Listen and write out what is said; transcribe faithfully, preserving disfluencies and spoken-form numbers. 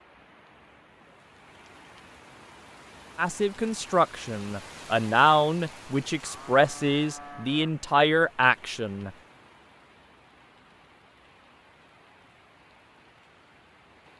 Passive construction, a noun which expresses the entire action.